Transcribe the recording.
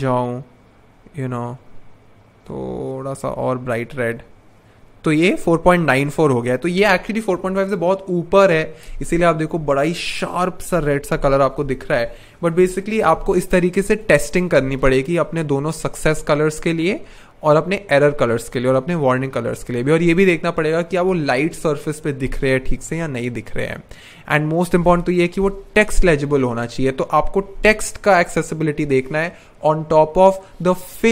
जाऊँ, थोड़ा सा और ब्राइट रेड, तो ये 4.94 हो गया है। तो ये एक्चुअली 4.5 से बहुत ऊपर है, इसीलिए आप देखो बड़ा ही शार्प सा रेड सा कलर आपको दिख रहा है। बट बेसिकली आपको इस तरीके से टेस्टिंग करनी पड़ेगी अपने दोनों सक्सेस कलर्स के लिए और अपने एरर कलर्स के लिए और अपने वार्निंग कलर्स के लिए भी। और ये भी देखना पड़ेगा कि वो लाइट सरफेस पे दिख रहे हैं ठीक से या नहीं दिख रहे हैं। एंड मोस्ट इंपॉर्टेंट तो ये है कि वो टेक्स्ट लेजिबल होना चाहिए। तो आपको टेक्स्ट का एक्सेसिबिलिटी देखना है ऑन टॉप ऑफ द